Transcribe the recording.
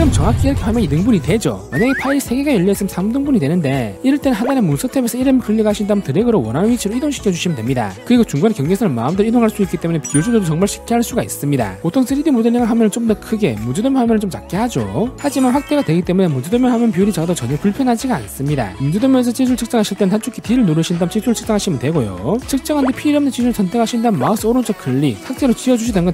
그럼 정확히 이렇게 하면 2등분이 되죠. 만약에 파일 3개가 열려있으면 3등분이 되는데 이럴 때는 하단의 문서 탭에서 이름 클릭하신 다음 드래그로 원하는 위치로 이동시켜 주시면 됩니다. 그리고 중간에 경계선을 마음대로 이동할 수 있기 때문에 비율 조절도 정말 쉽게 할 수가 있습니다. 보통 3D 모델링을 하면 좀 더 크게, 문제도면 화면을 좀 작게 하죠. 하지만 확대가 되기 때문에 문제도면 화면 비율이 작아도 전혀 불편하지가 않습니다. 문제도면에서 치수를 측정하실 땐 한쪽키 D를 누르신 다음 치수를 측정하시면 되고요. 측정한 뒤 필요 없는 치수를 선택하신 다음 마우스 오른쪽 클릭, 삭제로 지워주시던 건